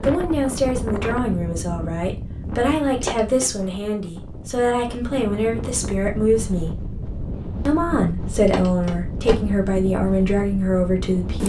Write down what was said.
The one downstairs in the drawing room is all right, but I like to have this one handy, so that I can play whenever the spirit moves me. Come on, said Eleanor, taking her by the arm and dragging her over to the piano.